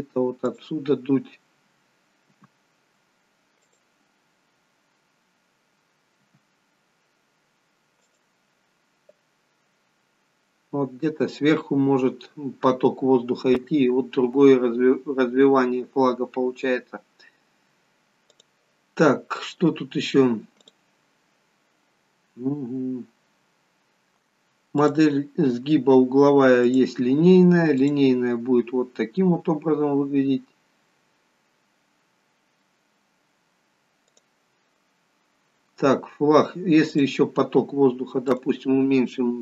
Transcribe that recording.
вот отсюда дуть. Вот где-то сверху может поток воздуха идти, и вот другое развивание флага получается. Так, что тут еще? Модель сгиба угловая есть линейная. Линейная будет вот таким вот образом выглядеть. Так, флаг, если еще поток воздуха, допустим, уменьшим